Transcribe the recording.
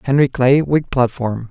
Henry Clay, Whig Platform.